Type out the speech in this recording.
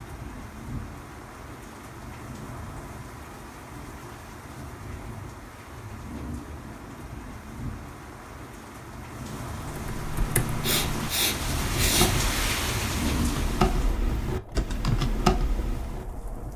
(no speech)